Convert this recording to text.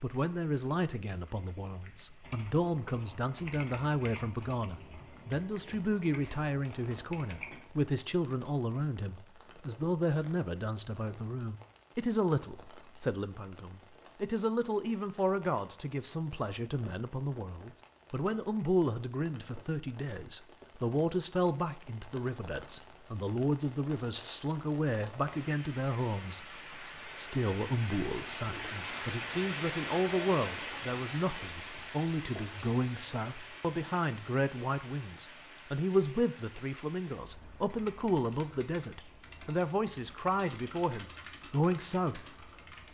But when there is light again upon the worlds, and dawn comes dancing down the highway from Bogorna, then does Triboogie retire into his corner, with his children all around him, as though they had never danced about the room. "It is a little," said Limpang Tung. "It is a little even for a god to give some pleasure to men upon the world." But when Umbul had grinned for 30 days, the waters fell back into the riverbeds, and the lords of the rivers slunk away back again to their homes. Still Umbul sat, but it seemed that in all the world there was nothing only to be going south or behind great white wings, and he was with the 3 flamingos up in the cool above the desert, and their voices cried before him, "Going south,